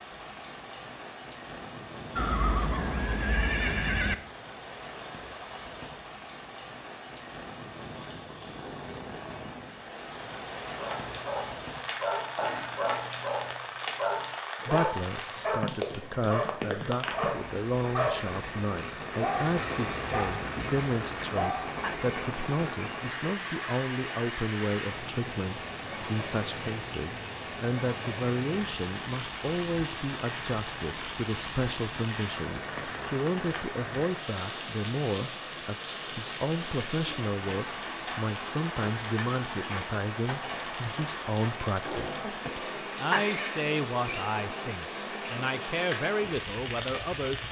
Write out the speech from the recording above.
Butler started to carve a duck with a long, sharp knife. I add this case to demonstrate that hypnosis is not the only open way of treatment in such cases, and that the variation must always be adjusted to the special conditions. He wanted to avoid that the more, as his own professional work might sometimes demand hypnotizing in his own practice. I say what I think, and I care very little whether others